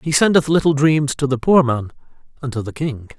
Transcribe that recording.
He sendeth little dreams to the poor man, and to the king.